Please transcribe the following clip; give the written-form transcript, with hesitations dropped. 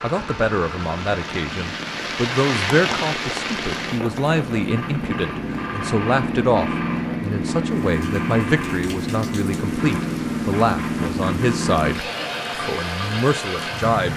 I got the better of him on that occasion, but though Zverkov was stupid, he was lively and impudent, and so laughed it off, and in such a way that my victory was not really complete. The laugh was on his side. For a merciless jibe,